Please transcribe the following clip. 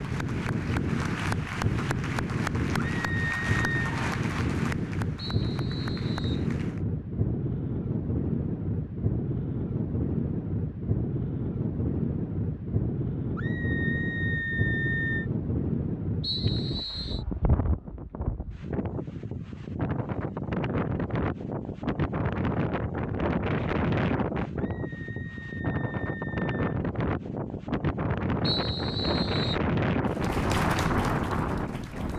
(no speech)